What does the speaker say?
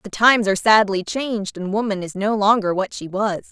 The times are sadly changed and woman is no longer what she was.